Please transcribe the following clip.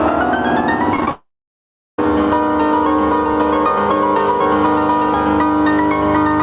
(no speech)